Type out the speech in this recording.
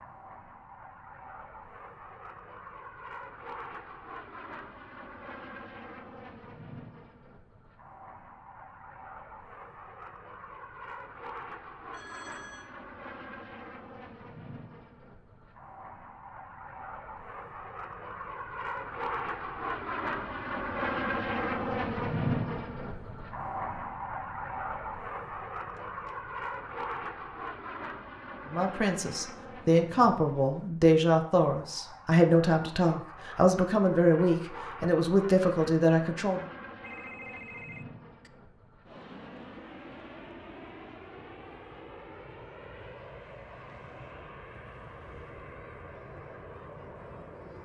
My princess, the incomparable Dejah Thoris. I had no time to talk. I was becoming very weak, and it was with difficulty that I controlled.